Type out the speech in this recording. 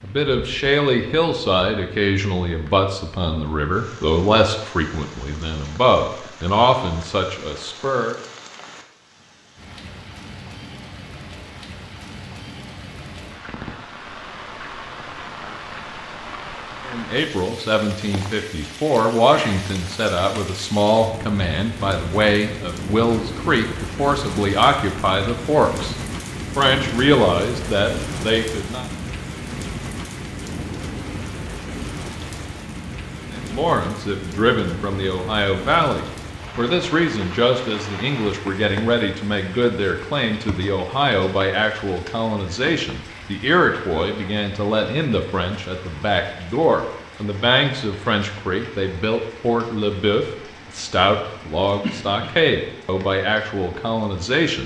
A bit of shaly hillside occasionally abuts upon the river, though less frequently than above, and often such a spur In April 1754, Washington set out with a small command by the way of Wills Creek to forcibly occupy the forks. The French realized that they could not. And Lawrence, if driven from the Ohio Valley. For this reason, just as the English were getting ready to make good their claim to the Ohio by actual colonization, the Iroquois began to let in the French at the back door. On the banks of French Creek, they built Fort Le Boeuf, a stout log stockade. By actual colonization,